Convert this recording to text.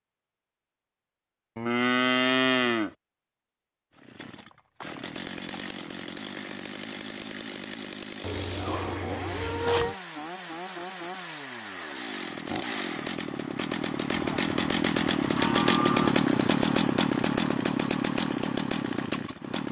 (no speech)